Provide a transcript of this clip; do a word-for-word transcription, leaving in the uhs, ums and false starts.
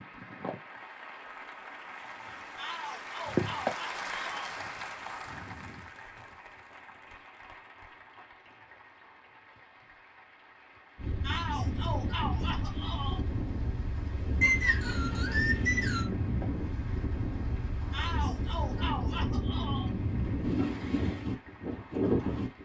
(no speech)